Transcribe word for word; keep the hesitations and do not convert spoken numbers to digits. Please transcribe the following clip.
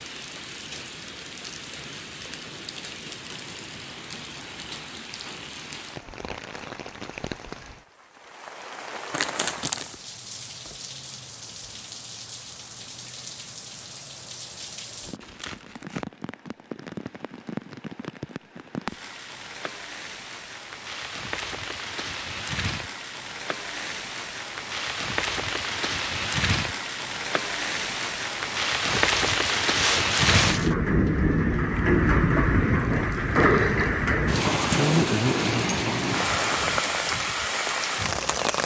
(no speech)